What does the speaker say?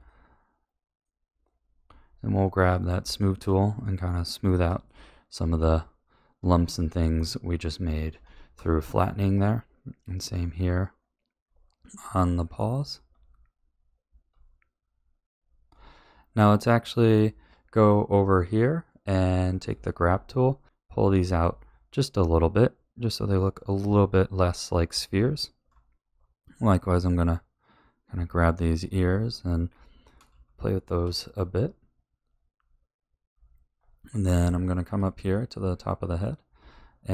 And we'll grab that smooth tool and kind of smooth out some of the lumps and things we just made through flattening there. And same here on the paws. Now let's actually go over here and take the grab tool, pull these out just a little bit, just so they look a little bit less like spheres. Likewise, I'm going to kind of grab these ears and play with those a bit. And then I'm going to come up here to the top of the head